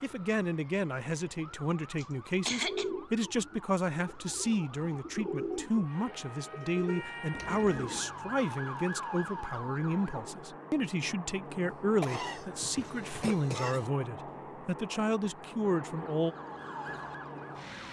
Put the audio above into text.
If again and again I hesitate to undertake new cases, it is just because I have to see during the treatment too much of this daily and hourly striving against overpowering impulses. Community should take care early that secret feelings are avoided, that the child is cured from all